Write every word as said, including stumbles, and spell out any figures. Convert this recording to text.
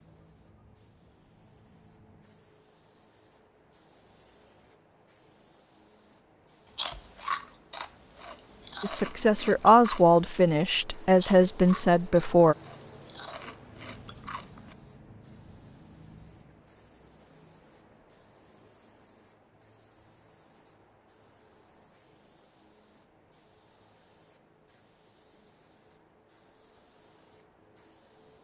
His successor Oswald finished, as has been said before.